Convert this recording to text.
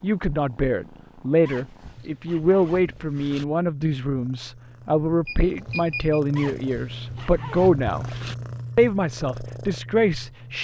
You could not bear it. Later, if you will wait for me in one of these rooms, I will repeat my tale in your ears. But go now." "Save myself! Disgrace!